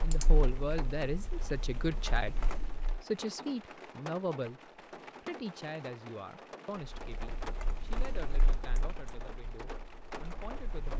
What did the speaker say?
In the whole world, there isn't such a good child. Such a sweet, lovable, pretty child as you are, astonished Kitty. She led her little granddaughter to the window and pointed to the